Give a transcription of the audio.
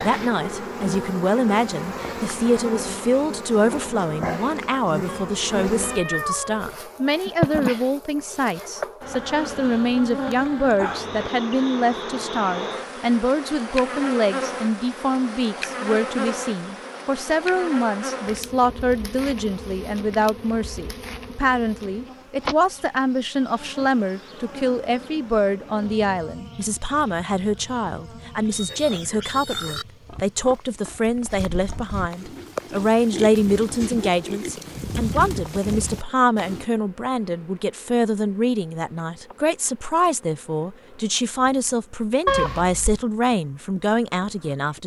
That night, as you can well imagine, the theatre was filled to overflowing 1 hour before the show was scheduled to start. Many other revolting sights, such as the remains of young birds that had been left to starve, and birds with broken legs and deformed beaks were to be seen. For several months they slaughtered diligently and without mercy. Apparently, it was the ambition of Schlemmer to kill every bird on the island. Mrs. Palmer had her child, and Mrs. Jennings her carpet work. They talked of the friends they had left behind, arranged Lady Middleton's engagements, and wondered whether Mr. Palmer and Colonel Brandon would get further than reading that night. Great surprise, therefore, did she find herself prevented by a settled rain from going out again after